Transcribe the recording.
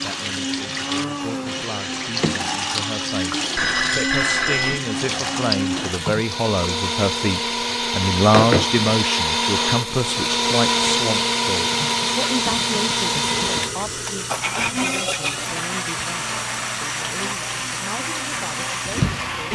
that image brought the blood beating into her face, set her stinging as if aflame to the very hollows of her feet, and enlarged emotion to a compass which quite swamped thought. What infatuation is this obvious explanation for an envy? How did you bother to